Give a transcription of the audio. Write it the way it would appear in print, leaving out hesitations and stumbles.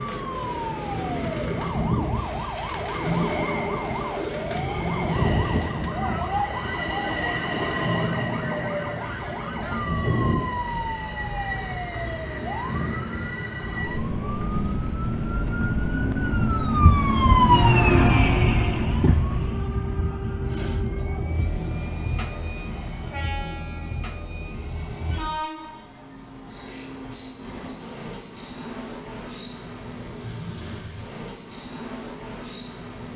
(no speech)